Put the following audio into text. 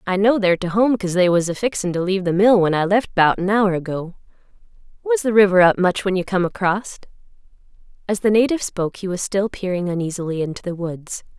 I know they're to home 'cause they was a-fixin' to leave the mill when I left 'bout an hour ago. Was the river up much when you come across?" As the native spoke, he was still peering uneasily into the woods.